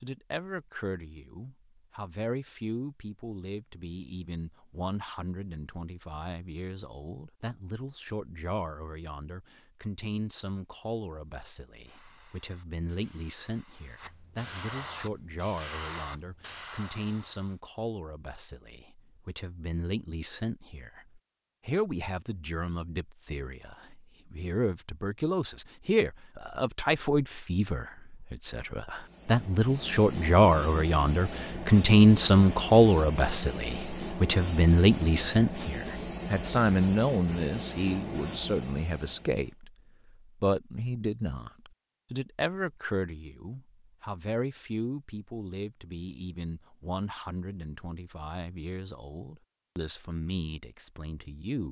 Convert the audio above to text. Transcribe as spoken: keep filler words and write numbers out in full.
Did it ever occur to you how very few people live to be even one hundred twenty-five years old? That little short jar over yonder contains some cholera bacilli, which have been lately sent here. That little short jar over yonder contains some cholera bacilli, which have been lately sent here. Here we have the germ of diphtheria, here of tuberculosis, here of typhoid fever, et cetera. That little short jar over yonder contains some cholera bacilli, which have been lately sent here. Had Simon known this, he would certainly have escaped, but he did not. Did it ever occur to you how very few people live to be even one hundred twenty-five years old? This for me to explain to you